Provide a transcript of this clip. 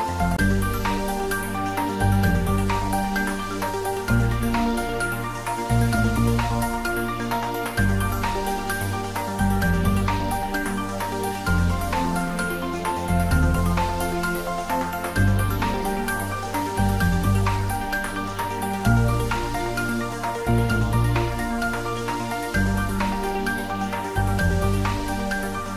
(no speech)